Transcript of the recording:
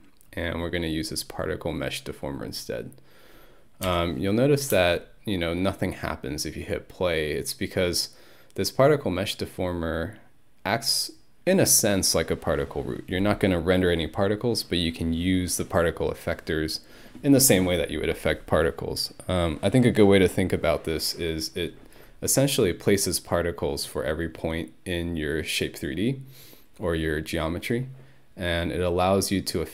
and we're going to use this particle mesh deformer instead. You'll notice that, you know, nothing happens if you hit play. It's because this particle mesh deformer acts in a sense like a particle root. You're not going to render any particles, but you can use the particle effectors in the same way that you would affect particles. I think a good way to think about this is it essentially places particles for every point in your Shape 3D or your geometry, and it allows you to